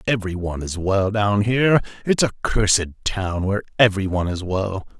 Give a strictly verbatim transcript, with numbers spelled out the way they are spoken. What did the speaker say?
Everyone is well down here. It's a cursed town where everyone is well.